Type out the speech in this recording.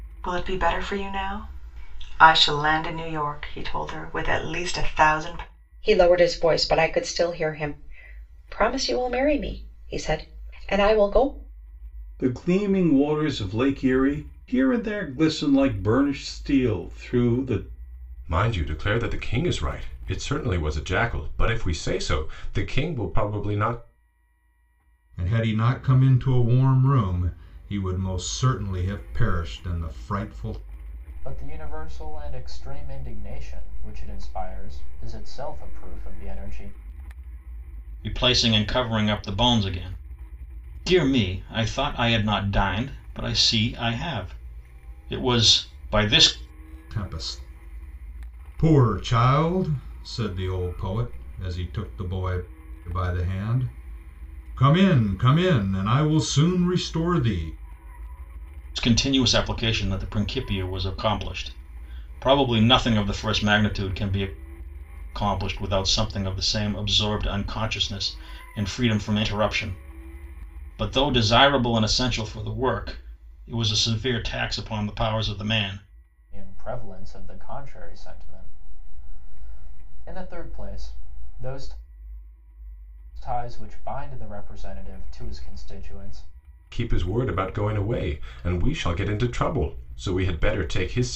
Will it be better for you now? I shall land in New York, he told her, with at least 1,000 pounds. He lowered his voice, but I could still hear him. Promise you will marry me, he said, and I will go. The gleaming waters of Lake Erie here and there glisten like burnished steel through the... Mind you, declare that the king is right. It certainly was a jackal, but if we say so, the king will probably not... And had he not come into a warm room, he would most certainly have perished in the frightful... But the universal and extreme indignation which it inspires is itself a proof of the energy. Replacing and covering up the bones again. Dear me, I thought I had not dined, but I see I have. It was by this... Tempest. Poor child, said the old poet, as he took the boy by the hand. Come in, and I will soon restore thee. It's continuous application that the Principia was accomplished. Probably nothing of the first magnitude can be accomplished without something of the same absorbed unconsciousness and freedom from interruption. But though desirable and essential for the work, it was a severe tax upon the powers of the man. In prevalence of the contrary sentiment. In the third place, those ties which bind the representative to his constituents keep his word about going away, and we shall get into trouble, so we had better take his